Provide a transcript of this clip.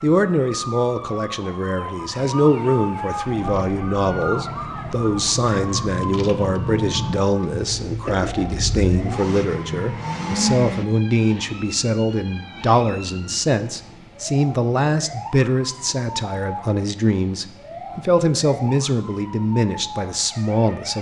The ordinary small collection of rarities has no room for 3-volume novels, those signs manual of our British dullness and crafty disdain for literature. Myself and Undine should be settled in dollars and cents seemed the last bitterest satire on his dreams. He felt himself miserably diminished by the smallness of